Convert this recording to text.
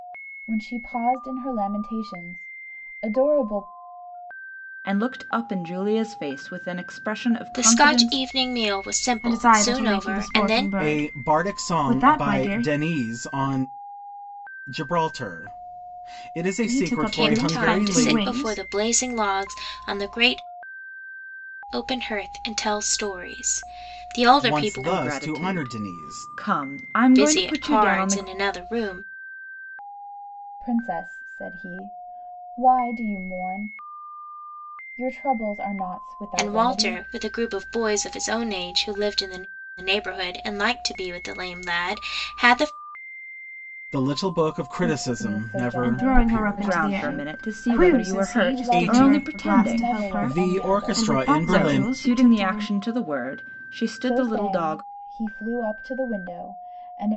when she paused in her lamentations, adorable, and looked up in Julia's face with an expression of confidence. The Scotch evening meal was simple, soon over, and then a bardic song by Denise on Gibraltar. It is a secret for a Hungarian lady. Sit before the blazing logs on the great open hearth and tell stories. The older people were to honor Denise. Come, I'm busy at cards in another room. Princess, said he, why do you mourn? Your troubles are not without remedy. And Walter, with a group of boys of his own age who lived in the neighborhood and liked to be with the lame lad, had the little book of criticism never and throwing her up around for a minute to see whether you were hurt or only pretending. The orchestra in Berlin suiting the action to the word, she stood the little dog. He flew up to the window, and